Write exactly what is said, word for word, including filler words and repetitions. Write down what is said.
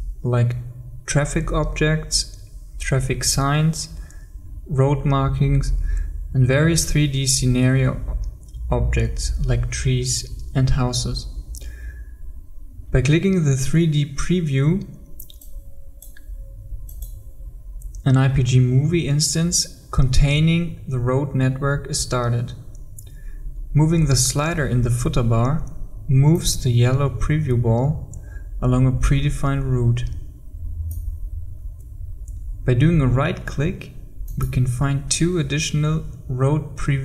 like traffic objects, traffic signs, road markings, and various three D scenario objects like trees and houses. By clicking the three D preview, an I P G movie instance containing the road network is started. Moving the slider in the footer bar moves the yellow preview ball along a predefined route. By doing a right click, we can find two additional road preview